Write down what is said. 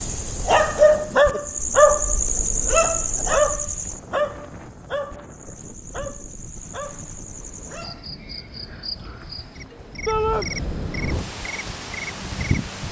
Tamam.